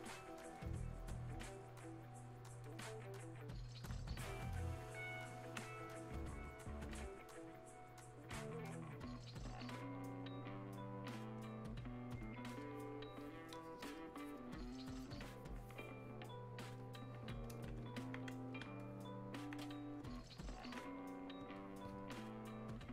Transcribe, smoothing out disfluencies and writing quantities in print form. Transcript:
(no speech)